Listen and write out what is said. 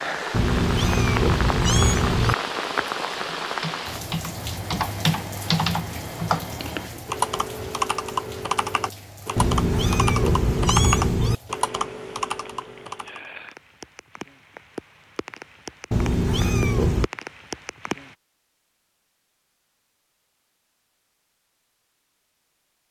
(no speech)